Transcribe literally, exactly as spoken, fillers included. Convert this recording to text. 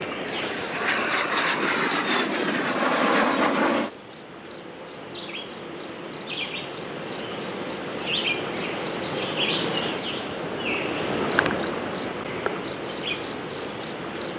(no speech)